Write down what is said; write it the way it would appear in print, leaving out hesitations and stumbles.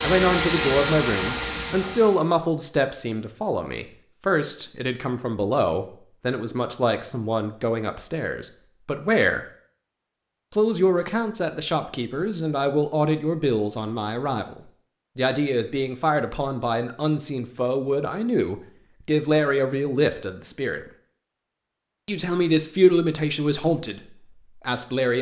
I went on to the door of my room, and still a muffled step seemed to follow me. First, it had come from below, then it was much like someone going upstairs. But where? "Close your accounts at the shopkeeper's, and I will audit your bills on my arrival." The idea of being fired upon by an unseen foe would, I knew, give Larry a real lift of the spirit. "You tell me this feudal imitation was haunted?" asked Larry